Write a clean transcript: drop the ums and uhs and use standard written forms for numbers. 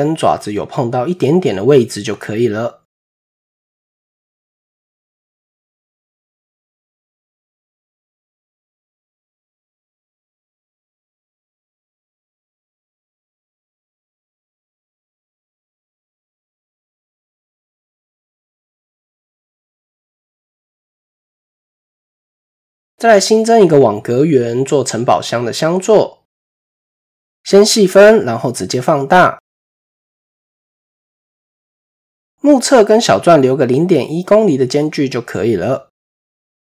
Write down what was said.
跟爪子有碰到一点点的位置就可以了。再来新增一个网格圆做城堡箱的箱座，先细分，然后直接放大。目测跟小钻留个 0.1 公厘的间距就可以了。